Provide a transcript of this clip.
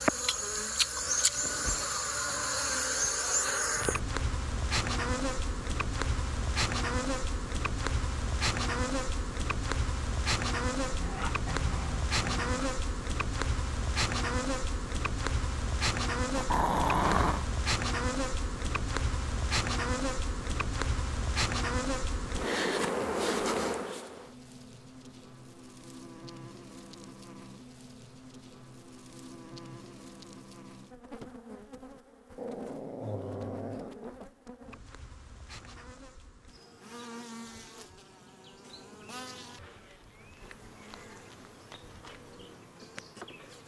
(no speech)